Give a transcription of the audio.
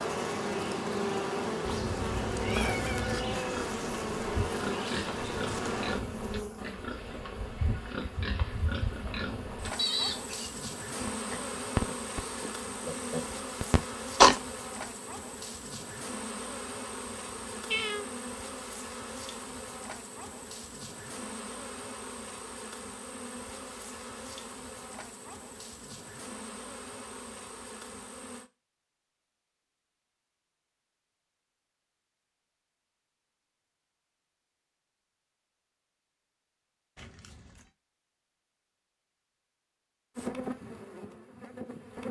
(no speech)